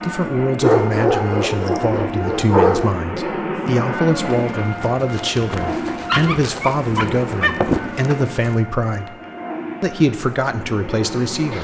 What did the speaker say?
Different worlds of imagination revolved in the two men's minds. Theophilus Waldron thought of the children, and of his father the governor, and of the family pride. That he had forgotten to replace the receiver.